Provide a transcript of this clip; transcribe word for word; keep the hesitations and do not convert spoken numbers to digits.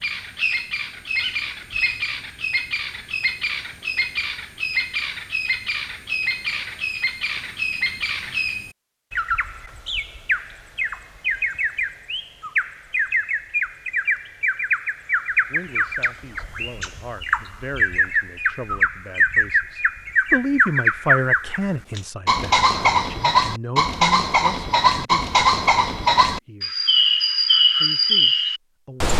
Wind was southeast, blowing hard, with very winds to make trouble at the bad places. I believe you might fire a cannon inside that. No plane also should be here. So you see, a